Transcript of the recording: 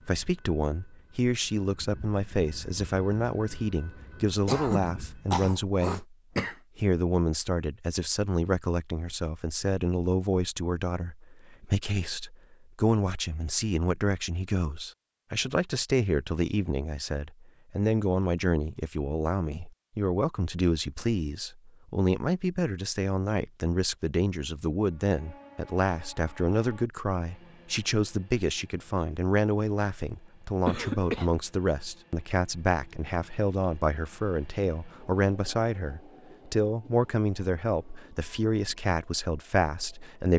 If I speak to one, he or she looks up in my face as if I were not worth heeding, gives a little laugh, and runs away." Here the woman started, as if suddenly recollecting herself, and said in a low voice to her daughter, "Make haste. Go and watch him, and see in what direction he goes." "I should like to stay here till the evening," I said, "and then go on my journey, if you will allow me." "You are welcome to do as you please, only it might be better to stay all night than risk the dangers of the wood then." At last, after another good cry, she chose the biggest she could find, and ran away laughing, to launch her boat amongst the rest, on the cat's back, and half held on by her fur and tail, or ran beside her, till, more coming to their help, the furious cat was held fast, and they